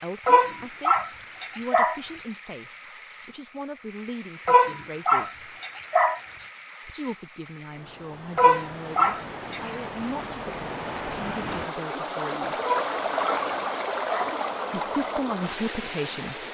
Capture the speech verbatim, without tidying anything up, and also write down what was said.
Elsie, I said, you are deficient in faith, which is one of the leading Christian graces. But you will forgive me, I am sure, my dear young lady. I ought not to possess such individuals before you. His system of interpretation